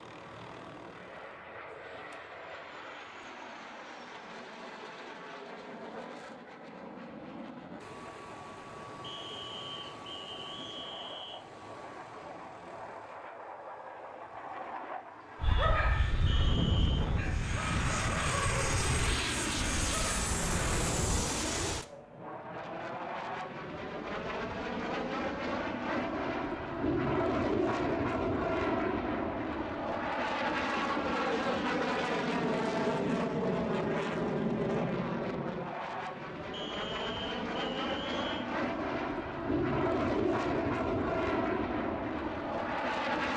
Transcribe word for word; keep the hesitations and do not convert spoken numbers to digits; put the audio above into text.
(no speech)